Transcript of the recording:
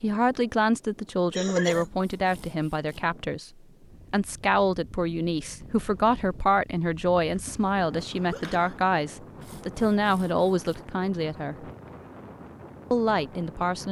He hardly glanced at the children when they were pointed out to him by their captors, and scowled at poor Eunice, who forgot her part in her joy and smiled as she met the dark eyes that till now had always looked kindly at her. Full light in the parsonage